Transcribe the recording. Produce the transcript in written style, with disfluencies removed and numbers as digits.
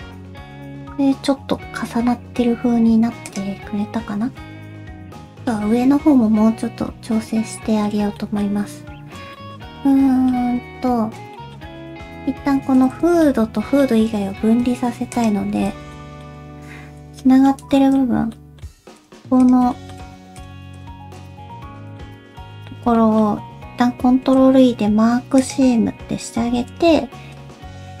で、ちょっと重なってる風になってくれたかな。上の方ももうちょっと調整してあげようと思います。一旦このフードとフード以外を分離させたいので、繋がってる部分、このところを一旦コントロール E でマークシームってしてあげて、